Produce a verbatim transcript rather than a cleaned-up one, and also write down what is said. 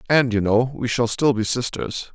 And, you know, we shall still be sisters.